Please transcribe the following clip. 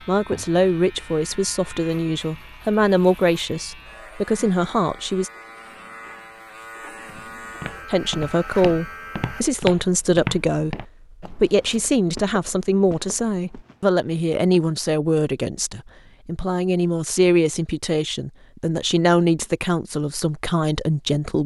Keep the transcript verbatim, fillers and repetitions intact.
Margaret's low, rich voice was softer than usual, her manner more gracious, because in her heart she was tension of her call. Missus Thornton stood up to go, but yet she seemed to have something more to say. Never let me hear anyone say a word against her, implying any more serious imputation than that she now needs the counsel of some kind and gentle